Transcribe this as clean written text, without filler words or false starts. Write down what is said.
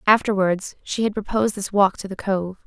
Afterwards, she had proposed this walk to the cove.